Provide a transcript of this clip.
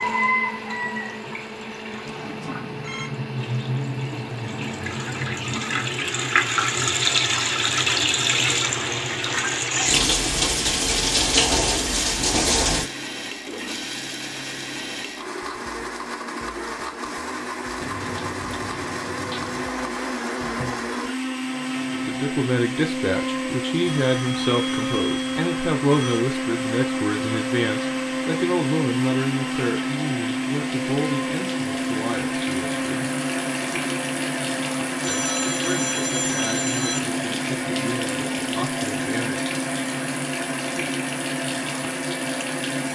Diplomatic dispatch, which he had himself composed. Anna Pavlovna whispered the next words in advance, like an old woman muttering a prayer. Let the golden instrument Goliath, she whispered.